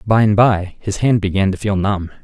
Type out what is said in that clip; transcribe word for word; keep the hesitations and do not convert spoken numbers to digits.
By and by, his hand began to feel numb.